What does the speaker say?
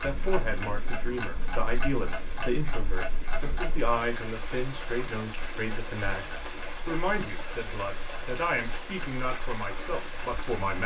That forehead marked the dreamer, the idealist, the introvert, just as the eyes and the thin, straight nose betrayed the fanatic. "To remind you," said Blood, "that I am speaking not for myself, but for my master."